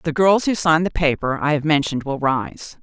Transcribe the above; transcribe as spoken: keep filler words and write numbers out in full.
The girls who sign the paper I have mentioned will rise.